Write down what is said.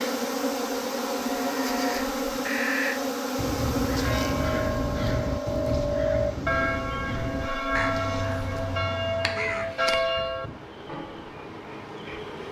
(no speech)